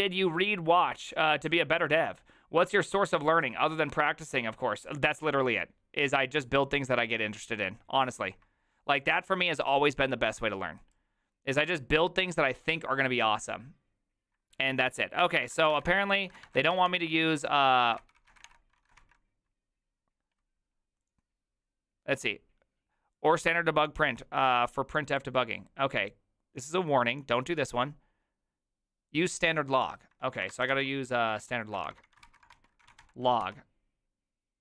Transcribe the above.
did you read, watch to be a better dev? What's your source of learning other than practicing, of course? That's literally it, is I just build things that I get interested in, honestly. Like, that for me has always been the best way to learn, is I just build things that I think are going to be awesome. And that's it. Okay, so apparently they don't want me to use... let's see. Or standard debug print for printf debugging. Okay, this is a warning. Don't do this one. Use standard log. Okay, so I got to use standard log. Log.